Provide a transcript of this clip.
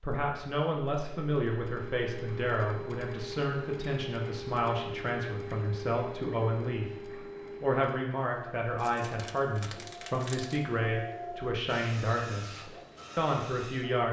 Perhaps no one less familiar with her face than Darrow would have discerned the tension of the smile she transferred from himself to Owen Leath, or have remarked that her eyes had hardened from misty gray to a shining darkness, gone for a few yards.